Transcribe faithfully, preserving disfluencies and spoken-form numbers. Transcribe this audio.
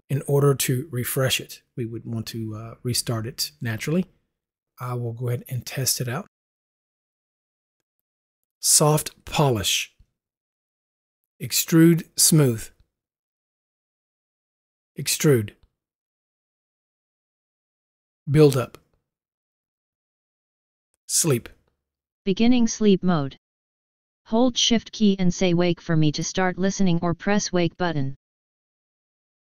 in order to refresh it, we would want to uh, restart it naturally. I will go ahead and test it out. Soft polish. Extrude smooth. Extrude. Build up. Sleep. Beginning sleep mode. Hold Shift key and say wake for me to start listening or press wake button.